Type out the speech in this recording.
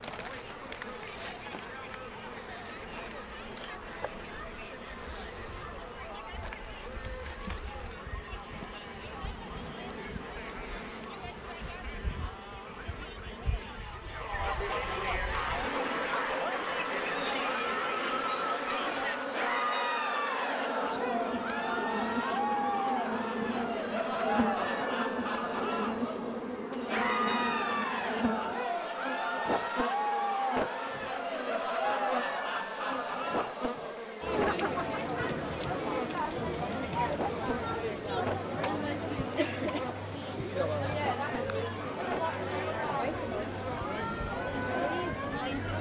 (no speech)